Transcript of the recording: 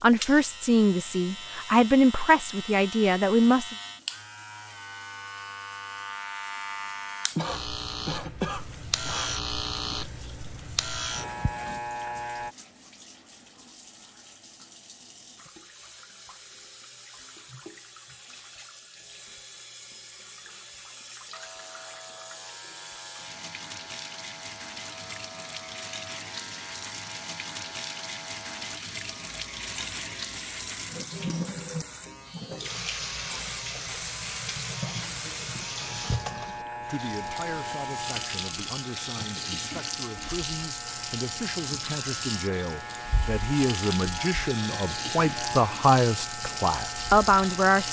On first seeing the sea, I had been impressed with the idea that we must have... To the entire satisfaction of the undersigned Inspector of Prisons and officials of Canterstone Jail, that he is a magician of quite the highest class. Spellbound were our